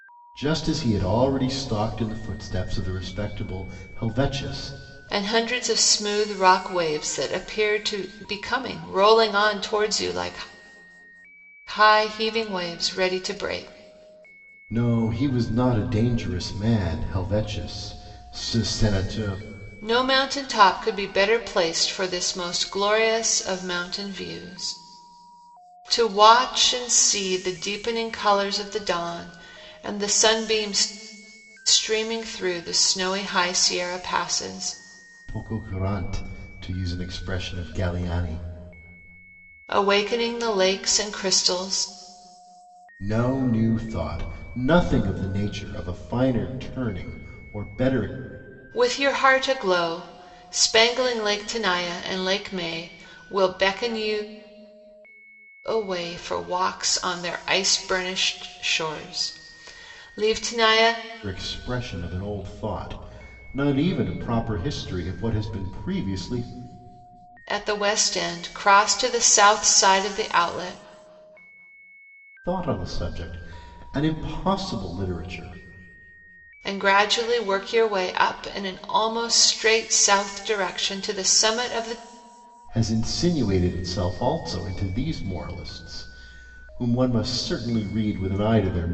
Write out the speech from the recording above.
just as he had already stalked in the footsteps of the respectable Helvetius, and hundreds of smooth rock waves that appeared to be coming, rolling on towards you like high heaving waves ready to break. No, he was not a dangerous man, Helvetius, ce sénateur. No mountain top could be better placed for this most glorious of mountain views. To watch and see the deepening colors of the dawn and the sunbeams streaming through the snowy high Sierra passes. Poco current, to use an expression of Galliani. Awakening the lakes and crystals. No new thought, nothing of the nature of a finer turning or better. With your heart aglow, spangling Lake Tenaya and Lake May will beckon you away for walks on their ice-burnished shores. Leave Tenaya, expression of an old thought, not even a proper history of what has been previously. At the west end, cross to the south side of the outlet. Thought on the subject, an impossible literature. And gradually work your way up in an almost straight south direction to the summit of the has insinuated itself also into these moralists, whom one must certainly read with an eye to their